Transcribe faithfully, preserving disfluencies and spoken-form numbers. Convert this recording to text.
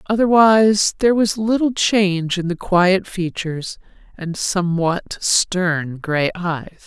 Otherwise, there was little change in the quiet features and somewhat stern gray eyes.